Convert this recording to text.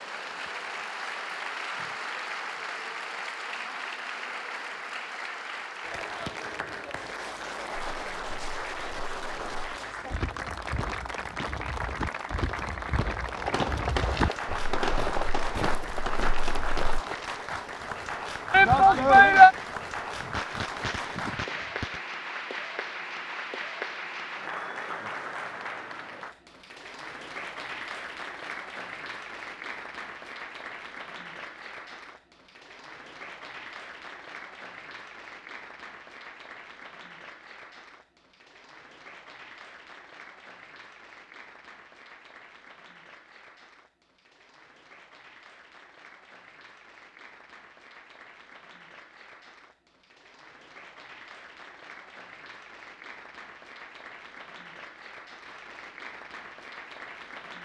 (no speech)